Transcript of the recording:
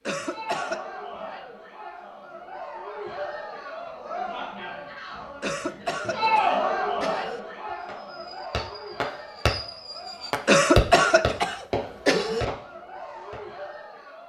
(no speech)